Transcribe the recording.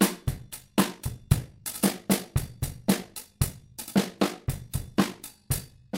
(no speech)